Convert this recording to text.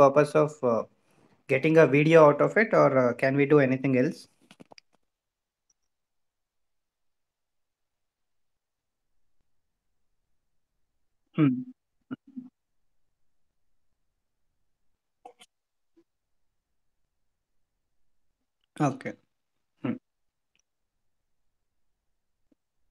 purpose of getting a video out of it, or can we do anything else? Hmm. Okay. Hmm.